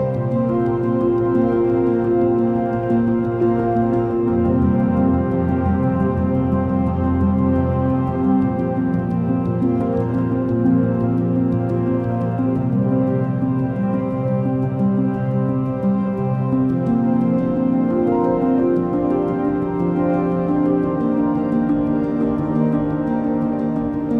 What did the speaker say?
(no speech)